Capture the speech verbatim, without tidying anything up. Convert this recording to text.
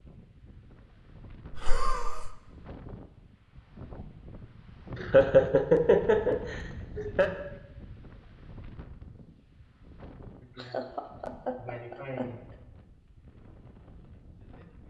(no speech)